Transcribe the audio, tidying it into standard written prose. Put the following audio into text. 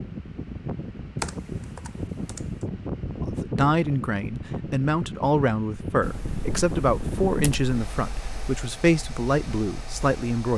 dyed in grain, and mounted all round with fur, except about 4 inches in the front, which was faced with light blue, slightly embroidered.